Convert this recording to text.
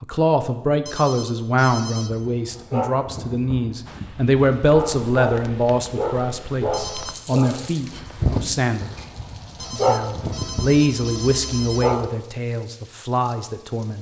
A cloth of bright colors is wound round their waist and drops to the knees, and they wear belts of leather embossed with brass plates. On their feet are sandals, down, lazily whisking away with their tails the flies that torment